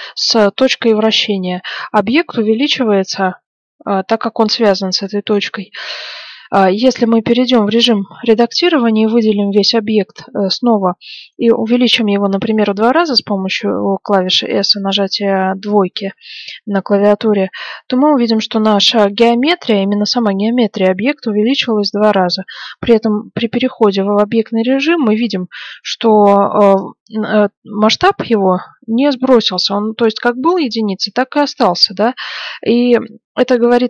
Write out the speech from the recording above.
с точкой вращения. Объект увеличивается, так как он связан с этой точкой. Если мы перейдем в режим редактирования и выделим весь объект снова и увеличим его, например, в 2 раза с помощью клавиши S и нажатия двойки на клавиатуре, то мы увидим, что наша геометрия, именно сама геометрия объекта увеличилась в 2 раза. При этом при переходе в объектный режим мы видим, что масштаб его не сбросился. Он, то есть, как был единицей, так и остался. Да? И это говорит